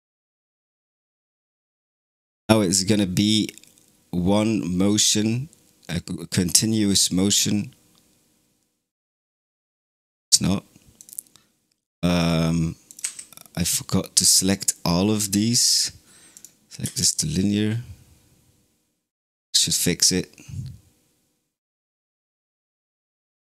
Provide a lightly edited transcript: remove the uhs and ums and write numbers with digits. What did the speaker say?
Now it's gonna be one motion, a continuous motion. It's not. I forgot to select all of these. Select this to linear. Should fix it.